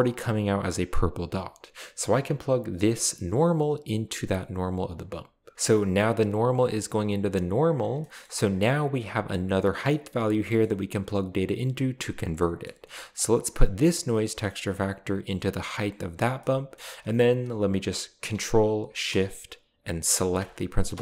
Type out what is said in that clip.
already coming out as a purple dot. So I can plug this normal into that normal of the bump. So now the normal is going into the normal. So now we have another height value here that we can plug data into to convert it. So let's put this noise texture factor into the height of that bump. And then let me just Control Shift and select the principal